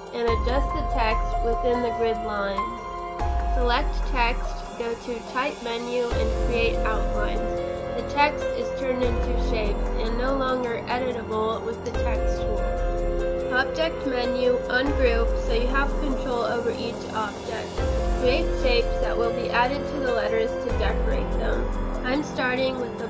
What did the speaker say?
and adjust the text within the grid line. Select text, go to Type menu and create outlines. The text is turned into shapes and no longer editable with the text tool. Object menu, ungroup so you have control over each object. Create shapes that will be added to the letters to decorate them. I'm starting with the